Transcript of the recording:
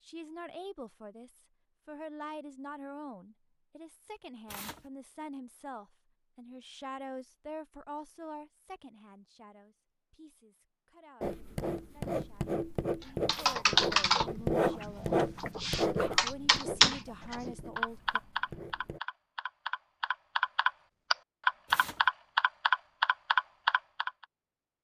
She is not able for this, for her light is not her own. It is second-hand from the sun himself, and her shadows therefore also are second-hand shadows, pieces cut out of another shadow. When he proceeded to harness the old